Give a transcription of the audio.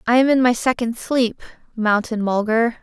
I am in my second sleep, Mountain Mulgar.